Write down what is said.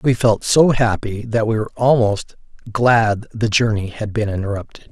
We felt so happy that we were almost glad the journey had been interrupted.